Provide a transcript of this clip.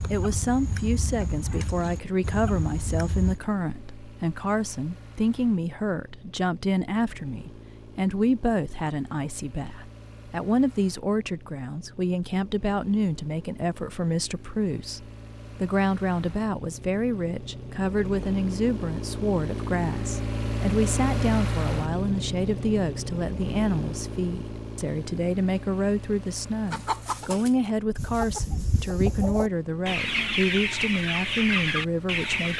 It was some few seconds before I could recover myself in the current, and Carson, thinking me hurt, jumped in after me, and we both had an icy bath. At one of these orchard grounds, we encamped about noon to make an effort for Mr. Preuss. The ground round about was very rich, covered with an exuberant sward of grass, and we sat down for a while in the shade of the oaks to let the animals feed. Necessary today to make a road through the snow. Going ahead with Carson to reconnoiter the road, we reached in the afternoon the river which made